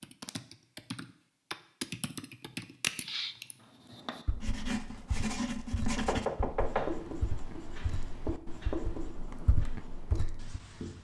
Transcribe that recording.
(no speech)